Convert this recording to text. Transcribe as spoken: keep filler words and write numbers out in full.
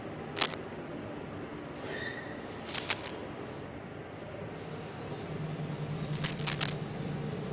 (no speech)